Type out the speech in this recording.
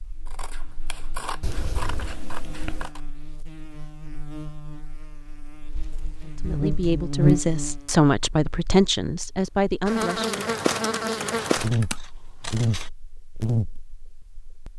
Ultimately be able to resist so much by the pretensions as by the unblushing.